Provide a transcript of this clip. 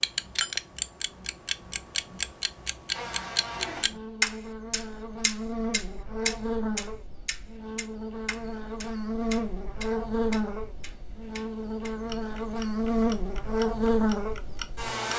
(no speech)